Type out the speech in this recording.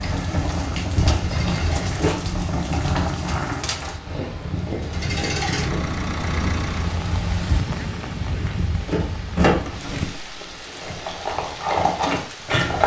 (no speech)